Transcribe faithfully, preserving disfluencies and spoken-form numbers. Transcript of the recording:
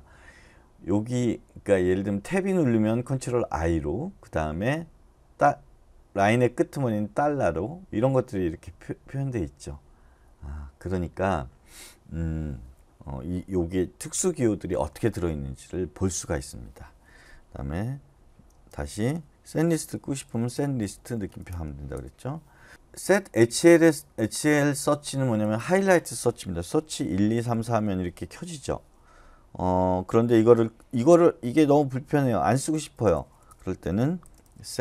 여기 그러니까 예를 들면 탭이 누르면 컨트롤 I로, 그 다음에 딱 라인의 끄트머리는 달러로, 이런 것들이 이렇게 표, 표현되어 있죠. 아, 그러니까 음, 어, 이 여기 특수 기호들이 어떻게 들어있는지를 볼 수가 있습니다. 그 다음에 다시 셋 리스트 끄고 싶으면 셋 리스트 느낌표 하면 된다 그랬죠. 셋 에이치엘, 에이치엘 서치는 뭐냐면 하이라이트 서치입니다. 서치 일, 이, 삼, 사 하면 이렇게 켜지죠. 어, 그런데 이거를 이거를 이게 너무 불편해요. 안 쓰고 싶어요. 그럴 때는